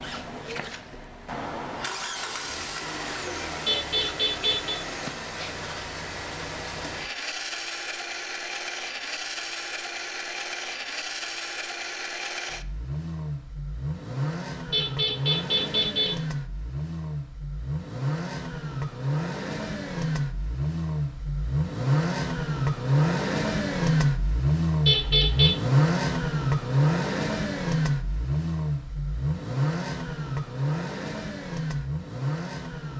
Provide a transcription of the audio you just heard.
(no speech)